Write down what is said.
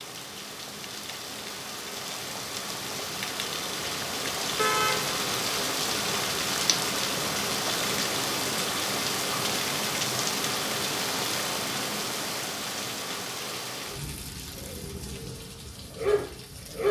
(no speech)